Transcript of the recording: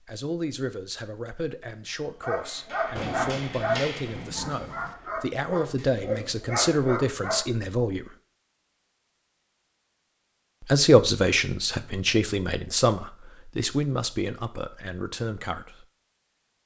As all these rivers have a rapid and short course, and are formed by melting of the snow, the hour of the day makes a considerable difference in their volume. As the observations have been chiefly made in summer, this wind must be an upper and return current.